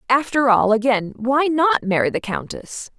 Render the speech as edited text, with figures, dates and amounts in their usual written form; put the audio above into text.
After all, again, why not marry the Countess?